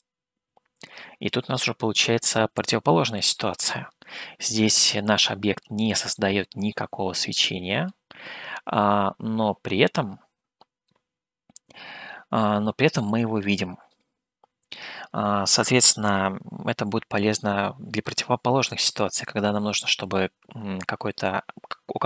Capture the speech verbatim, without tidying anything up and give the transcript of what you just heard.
И тут у нас уже получается противоположная ситуация. Здесь наш объект не создает никакого свечения, но при этом, но при этом мы его видим. Соответственно, это будет полезно для противоположных ситуаций, когда нам нужно, чтобы какой-то